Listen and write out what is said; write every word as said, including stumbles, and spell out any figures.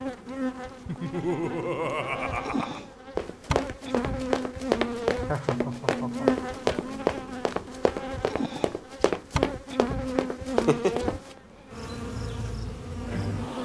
(no speech)